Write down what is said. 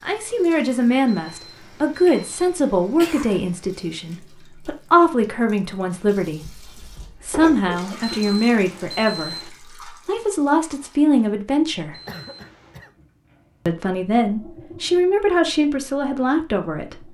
I see marriage as a man must, a good, sensible, workaday institution, but awfully curbing to one's liberty. Somehow, after you're married forever, life has lost its feeling of adventure. But funny then, she remembered how she and Priscilla had laughed over it.